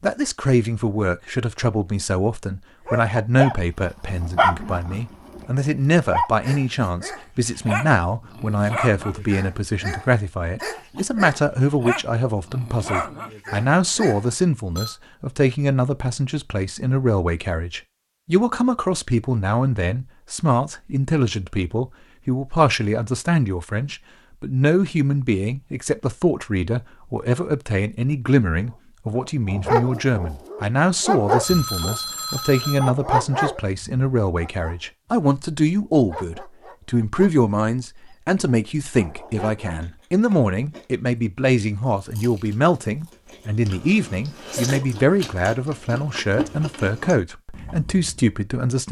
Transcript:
That this craving for work should have troubled me so often when I had no paper, pens and ink by me, and that it never, by any chance, visits me now when I am careful to be in a position to gratify it, is a matter over which I have often puzzled. I now saw the sinfulness of taking another passenger's place in a railway carriage. You will come across people now and then, smart, intelligent people, who will partially understand your French, but no human being, except the thought-reader, will ever obtain any glimmering of what you mean from your German. I now saw the sinfulness of taking another passenger's place in a railway carriage. I want to do you all good, to improve your minds, and to make you think, if I can. In the morning, it may be blazing hot and you will be melting, and in the evening, you may be very glad of a flannel shirt and a fur coat, and too stupid to understand